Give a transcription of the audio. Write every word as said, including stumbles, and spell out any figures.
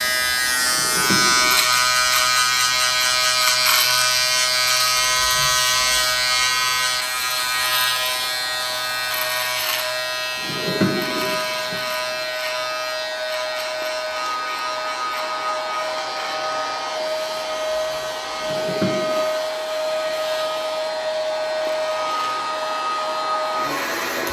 (no speech)